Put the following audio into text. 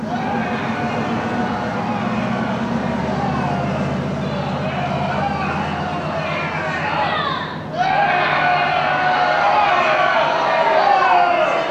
(no speech)